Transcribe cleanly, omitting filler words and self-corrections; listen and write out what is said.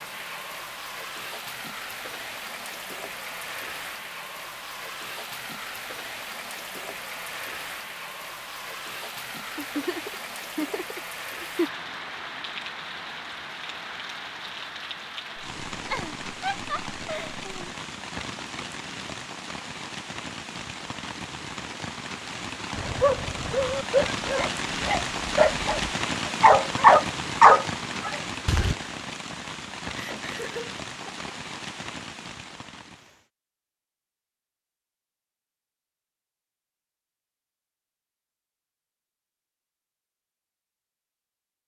(no speech)